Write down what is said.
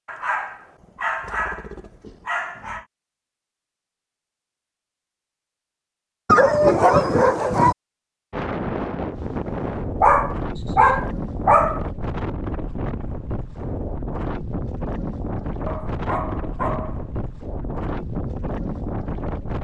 (no speech)